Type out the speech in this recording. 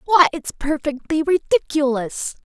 Why, it's perfectly ridiculous!